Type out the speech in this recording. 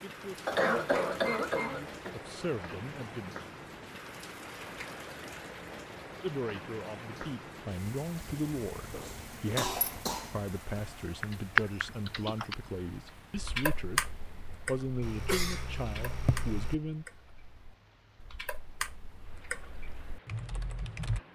but serve them at dinner. Liberator of the people. I am going to the Lord. Yes, private pastors and the judges and philanthropic ladies. This Richard was an illegitimate child who was given